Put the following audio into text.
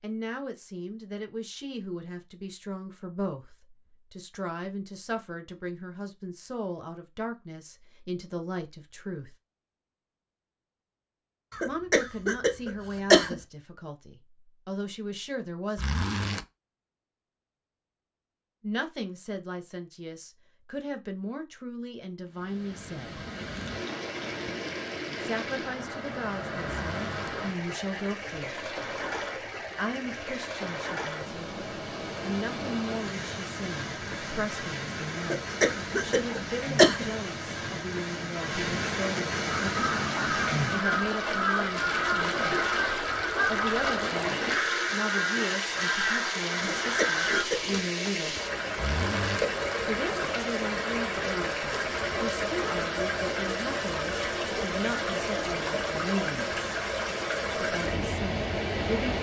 And now it seemed that it was she who would have to be strong for both, to strive and to suffer to bring her husband's soul out of darkness into the light of truth. Monica could not see her way out of this difficulty, although she was sure there was one. Nothing, said Licentius, could have been more truly and divinely said. Sacrifice to the gods, they said, and you shall go free. I am a Christian, she answered, and nothing more would she say, trusting as they might. She was bitterly jealous of the young girl who had stolen her husband, and had made up her mind to become a witch. Of the other two, Navigius and Cophetua, his sisters, we know little. For this everyone grieved Monica, who still argued that their happiness could not be separated from neediness. But, as I said, living